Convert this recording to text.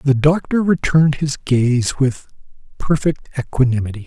The doctor returned his gaze with perfect equanimity.